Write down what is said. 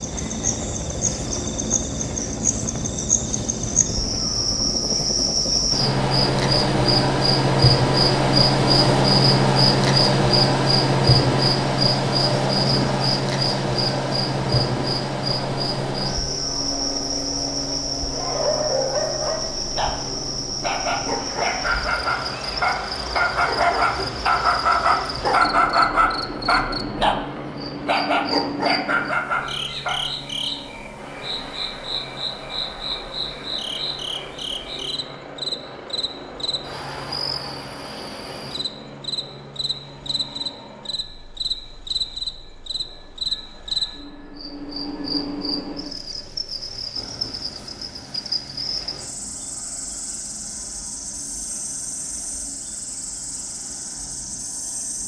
(no speech)